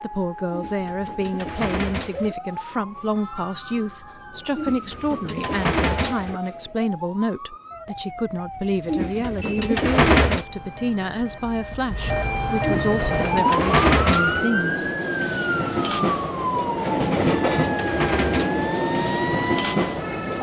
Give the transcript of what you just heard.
The poor girl's air of being a plain, insignificant frump long past youth struck an extraordinary and for a time unexplainable note. That she could not believe it a reality revealed itself to Bettina as by a flash, which was also a revelation of many things.